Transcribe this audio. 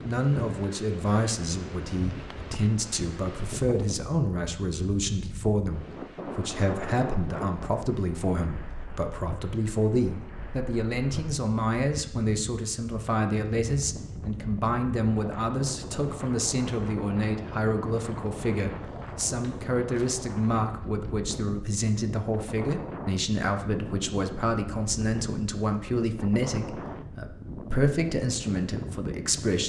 none of which advises what he attends to, but preferred his own rash resolution before them, which have happened unprofitably for him, but profitably for thee. That the Elentians or Mayas, when they sought to simplify their letters and combine them with others, took from the center of the ornate hieroglyphical figure some characteristic mark with which they represented the whole figure, nation alphabet which was partly consonantal into one purely phonetic, a perfect instrument for the expression